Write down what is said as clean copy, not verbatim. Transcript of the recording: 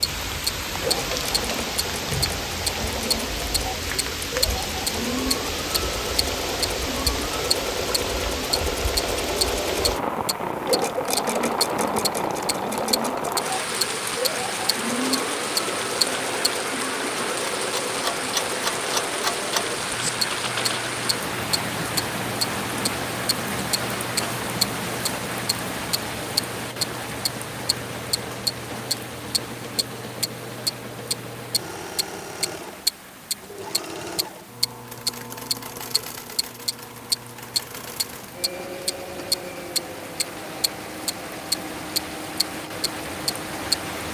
(no speech)